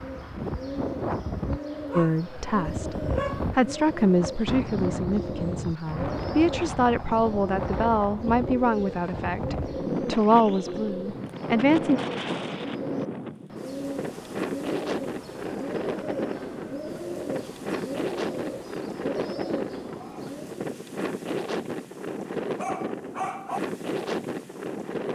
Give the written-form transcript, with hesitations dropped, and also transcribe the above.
word test had struck him as particularly significant somehow. Beatrice thought it probable that the bell might be rung without effect. Tyrrell was blue. Advancing